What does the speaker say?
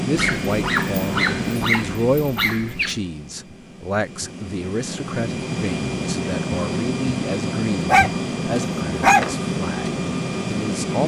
This white corn, England's royal blue cheese, lacks the aristocratic veins that are really as green as Ireland's flag. It is